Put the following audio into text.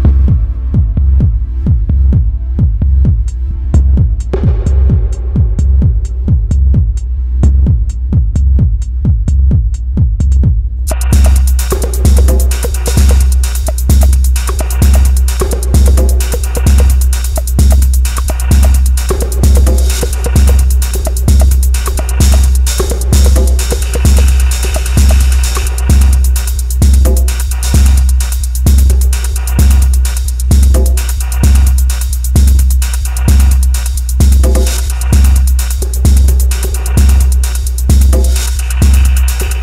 (no speech)